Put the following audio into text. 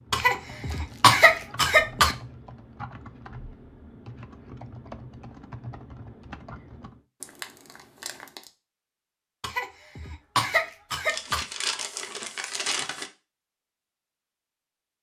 (no speech)